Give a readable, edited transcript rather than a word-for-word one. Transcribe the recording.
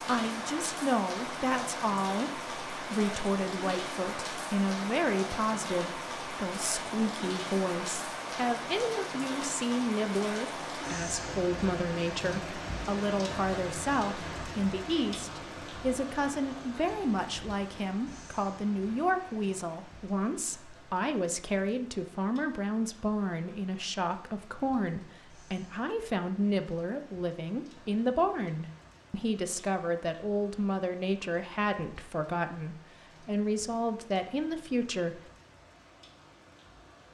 I just know that's all, retorted Whitefoot in a very positive, though squeaky voice. Have any of you seen Nibbler? Asked Old Mother Nature. A little farther south, in the east, is a cousin very much like him called the New York Weasel. Once, I was carried to Farmer Brown's barn in a shock of corn, and I found Nibbler living in the barn. He discovered that Old Mother Nature hadn't forgotten, and resolved that in the future